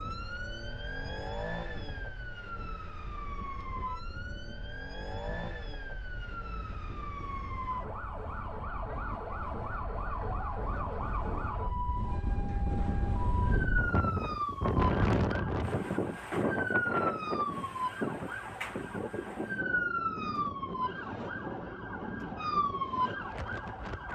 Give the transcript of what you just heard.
(no speech)